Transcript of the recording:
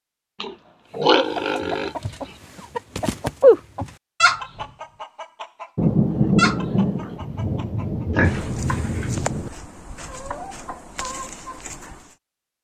(no speech)